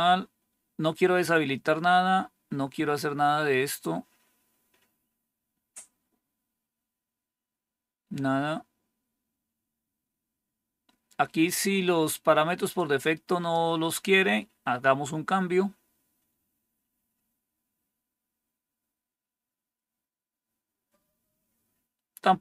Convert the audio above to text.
No quiero deshabilitar nada. No quiero hacer nada de esto. Nada. Aquí si los parámetros por defecto no los quiere, hagamos un cambio.